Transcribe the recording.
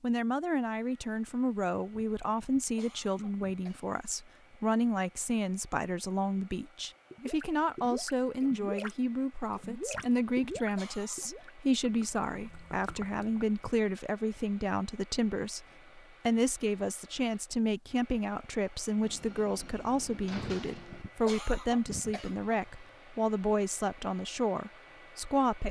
When their mother and I returned from a row, we would often see the children waiting for us, running like sand spiders along the beach. If he cannot also enjoy the Hebrew prophets and the Greek dramatists, he should be sorry, after having been cleared of everything down to the timbers. And this gave us the chance to make camping out trips in which the girls could also be included, for we put them to sleep in the wreck, while the boys slept on the shore. Squaw